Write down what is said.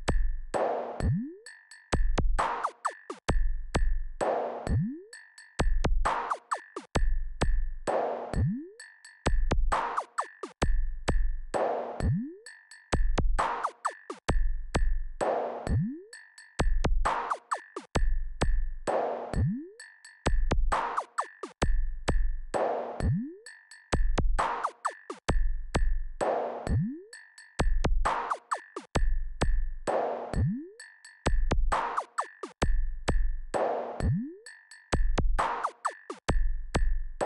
(no speech)